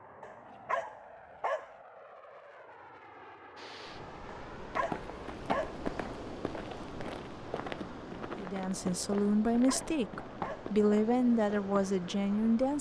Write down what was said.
Dancing Saloon by mistake, believing that it was a genuine dance